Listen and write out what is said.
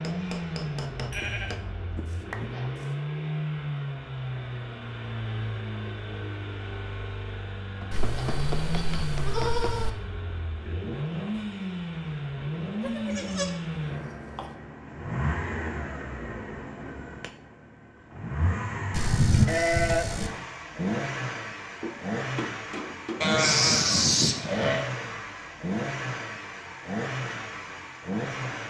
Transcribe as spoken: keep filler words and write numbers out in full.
(no speech)